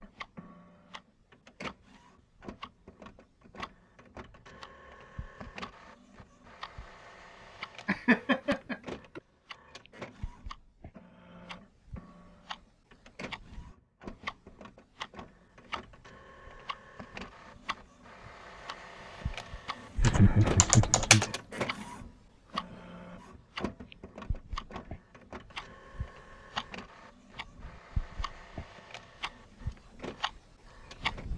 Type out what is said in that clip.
(no speech)